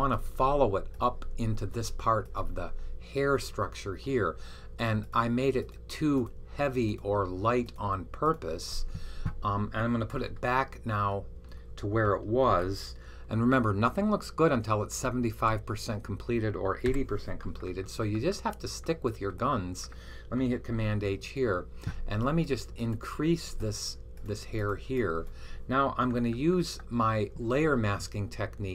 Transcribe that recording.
want to follow it up into this part of the hair structure here, and I made it too heavy or light on purpose, and I'm going to put it back now to where it was. And remember, nothing looks good until it's 75% completed or 80% completed, so you just have to stick with your guns. Let me hit Command H here, and let me just increase this hair here. Now I'm going to use my layer masking technique